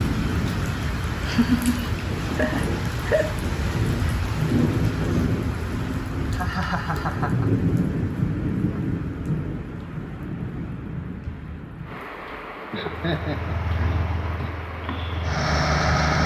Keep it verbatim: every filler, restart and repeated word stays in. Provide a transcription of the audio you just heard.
(no speech)